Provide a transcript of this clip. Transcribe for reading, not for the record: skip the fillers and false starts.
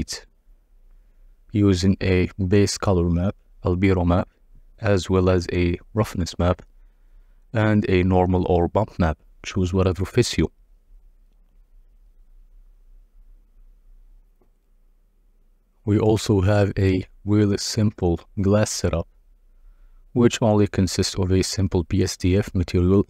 using a base color map, albedo map, as well as a roughness map, and a normal or bump map. Choose whatever fits you. We also have a really simple glass setup, which only consists of a simple BSDF material